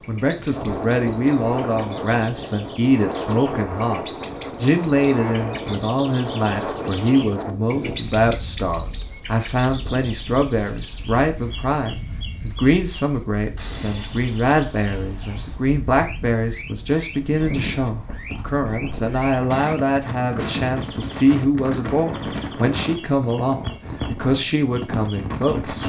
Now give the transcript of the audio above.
When breakfast was ready, we lolled on the grass and eat it smoking hot. Jim laid it in with all his might, for he was most about starved. I found plenty strawberries, ripe and prime, and green summer grapes, and green raspberries, and the green blackberries was just beginning to show. Currant, and I allowed I'd have a chance to see who was aboard when she come along, because she would come in close.